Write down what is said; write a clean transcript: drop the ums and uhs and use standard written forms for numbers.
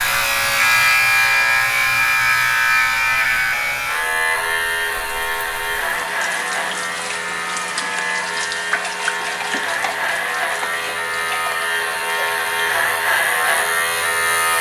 (no speech)